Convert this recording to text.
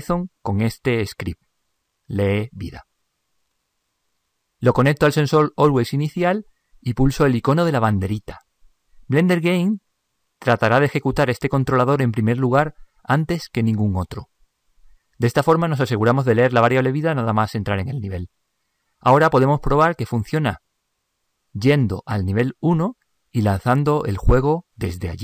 con este script. Lee vida. Lo conecto al sensor Always inicial y pulso el icono de la banderita. Blender Game tratará de ejecutar este controlador en primer lugar antes que ningún otro. De esta forma nos aseguramos de leer la variable vida nada más entrar en el nivel. Ahora podemos probar que funciona yendo al nivel 1 y lanzando el juego desde allí.